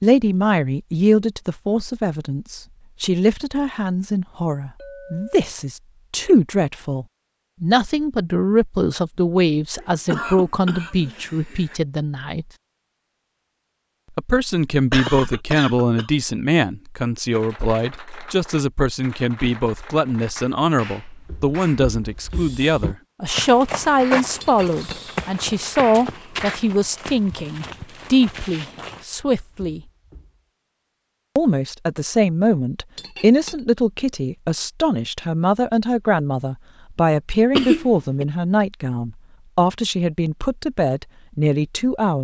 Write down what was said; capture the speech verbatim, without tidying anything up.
Lady Myrie yielded to the force of evidence. She lifted her hands in horror. "This is too dreadful." "Nothing but the ripples of the waves as they broke on the beach," repeated the knight. "A person can be both a cannibal and a decent man," Conceal replied, "just as a person can be both gluttonous and honorable. The one doesn't exclude the other." A short silence followed, and she saw that he was thinking deeply, swiftly. Almost at the same moment, innocent little Kitty astonished her mother and her grandmother by appearing before them in her nightgown, after she had been put to bed nearly two hours.